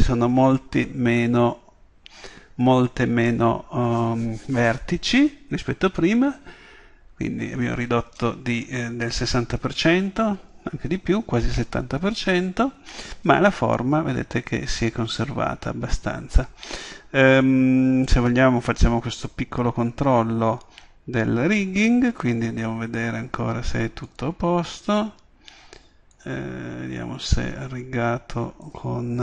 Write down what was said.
sono molte meno vertici rispetto a prima, quindi abbiamo ridotto del 60%, anche di più, quasi 70%, ma la forma vedete che si è conservata abbastanza. Se vogliamo facciamo questo piccolo controllo del rigging, quindi andiamo a vedere ancora se è tutto a posto, vediamo se è riggato con